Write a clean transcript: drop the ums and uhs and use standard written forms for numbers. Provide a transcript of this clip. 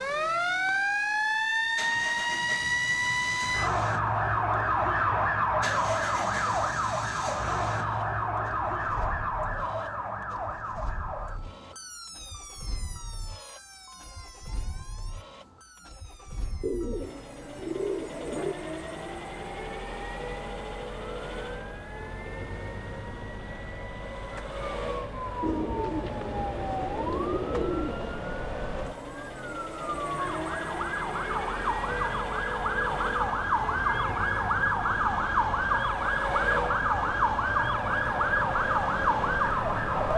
(no speech)